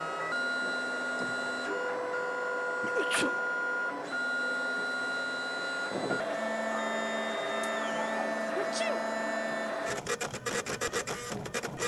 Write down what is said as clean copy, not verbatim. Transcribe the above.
(no speech)